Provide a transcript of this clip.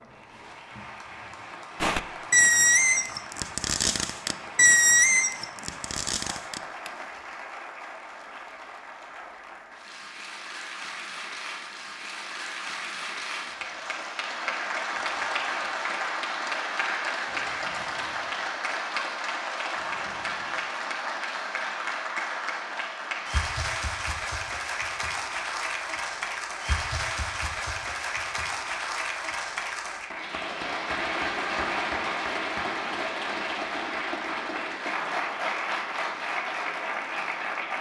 (no speech)